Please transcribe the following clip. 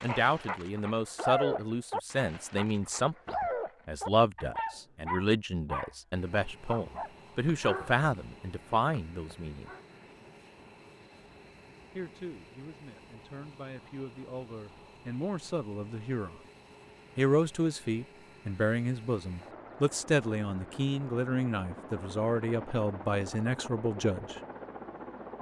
Undoubtedly, in the most subtle, elusive sense, they mean something, as love does, and religion does, and the best poem. But who shall fathom and define those meanings? Here, too, he was met and turned by a few of the older and more subtle of the Huron. He arose to his feet, and baring his bosom, looked steadily on the keen, glittering knife that was already upheld by his inexorable judge.